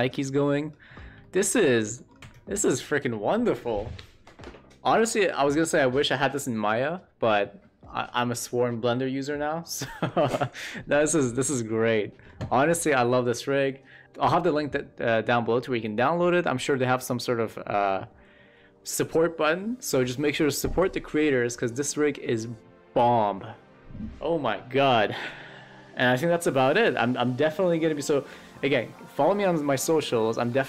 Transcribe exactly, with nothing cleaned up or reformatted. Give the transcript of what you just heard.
like he's going. This is this is freaking wonderful. Honestly, I was gonna say I wish I had this in Maya, but I, I'm a sworn Blender user now, so this is this is great. Honestly, I love this rig. I'll have the link that uh, down below to where you can download it. I'm sure they have some sort of uh, support button, so just make sure to support the creators because this rig is bomb. Oh my god. And I think that's about it. I'm I'm definitely gonna be so. Again, follow me on my socials. I'm definitely